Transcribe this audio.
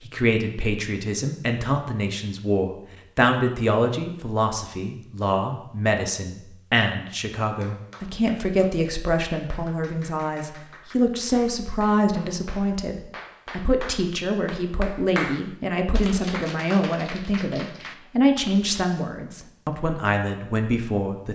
He created patriotism and taught the nations war, founded theology, philosophy, law, medicine, and Chicago. I can't forget the expression in Paul Irving's eyes. He looked so surprised and disappointed. I put teacher where he put lady, and I put in something of my own when I could think of it, and I changed some words. Not one eyelid when before the